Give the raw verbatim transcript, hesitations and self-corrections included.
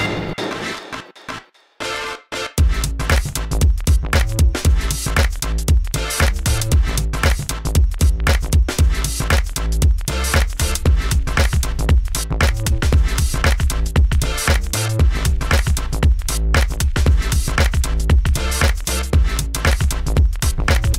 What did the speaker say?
(no speech)